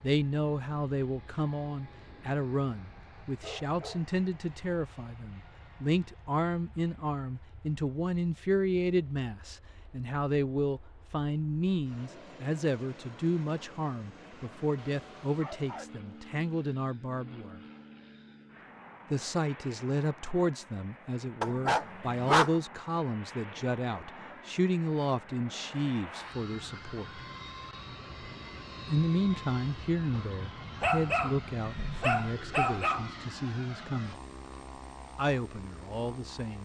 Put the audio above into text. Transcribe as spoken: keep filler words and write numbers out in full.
They know how they will come on at a run, with shouts intended to terrify them, linked arm in arm into one infuriated mass, and how they will find means, as ever, to do much harm before death overtakes them, tangled in our barbed wire. The sight is led up towards them, as it were, by all those columns that jut out, shooting aloft in sheaves for their support. In the meantime, here and there, heads look out from the excavations to see who is coming. Eye-opener all the same.